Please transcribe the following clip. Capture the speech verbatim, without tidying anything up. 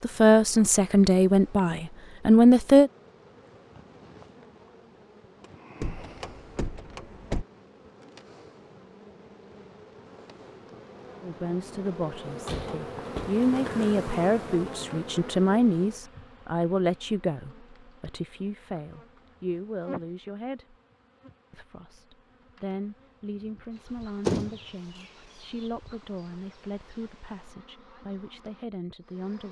The first and second day went by, and when the third... bends to the bottom, said he. You make me a pair of boots reaching to my knees, I will let you go. But if you fail, you will lose your head. Frost. Then, leading Prince Milan from the chamber, she locked the door and they fled through the passage by which they had entered the underworld.